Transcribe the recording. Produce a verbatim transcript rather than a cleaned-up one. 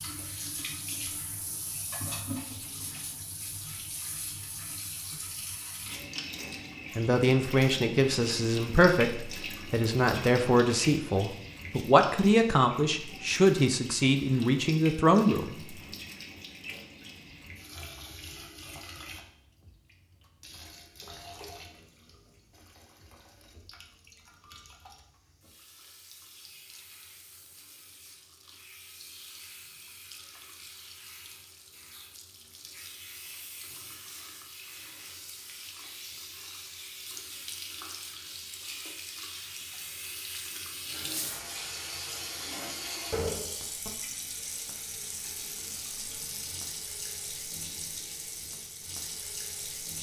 And though the information it gives us is imperfect, it is not therefore deceitful. But what could he accomplish should he succeed in reaching the throne room?